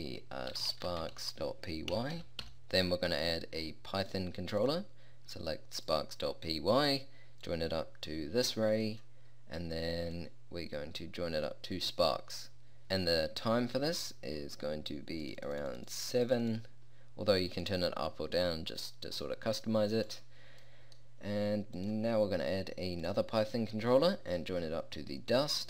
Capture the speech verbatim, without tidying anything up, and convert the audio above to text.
uh, sparks.py. Then we're going to add a Python controller. Select sparks.py, join it up to this array, and then we're going to join it up to Sparks. And the time for this is going to be around seven, although you can turn it up or down just to sort of customize it. And now we're going to add another Python controller and join it up to the dust.